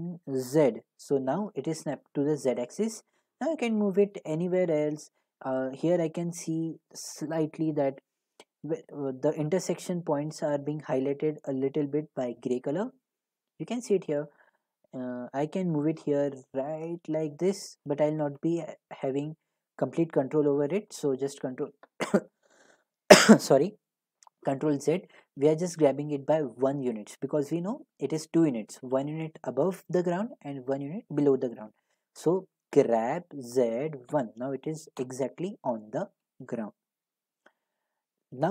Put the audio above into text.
Z. So now it is snapped to the Z axis. Now I can move it anywhere else. Here I can see slightly that the intersection points are being highlighted a little bit by gray color. You can see it here. I can move it here right like this, but I'll not be having complete control over it. So just control Control Z. We are just grabbing it by 1 unit because we know it is 2 units, 1 unit above the ground and 1 unit below the ground. So grab Z1. Now it is exactly on the ground.